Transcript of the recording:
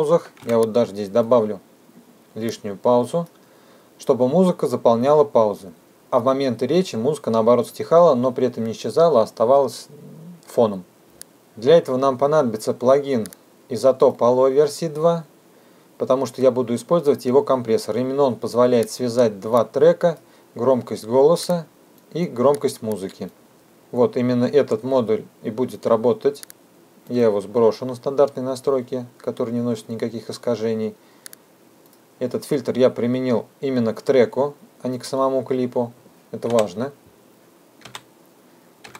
Я вот даже здесь добавлю лишнюю паузу, чтобы музыка заполняла паузы. А в моменты речи музыка наоборот стихала, но при этом не исчезала, а оставалась фоном. Для этого нам понадобится плагин Isotope Alloy версии 2, потому что я буду использовать его компрессор. Именно он позволяет связать два трека, громкость голоса и громкость музыки. Вот именно этот модуль и будет работать. Я его сброшу на стандартные настройки, которые не носят никаких искажений. Этот фильтр я применил именно к треку, а не к самому клипу. Это важно.